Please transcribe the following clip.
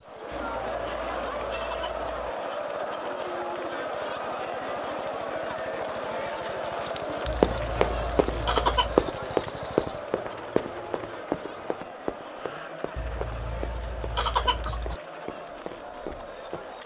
(no speech)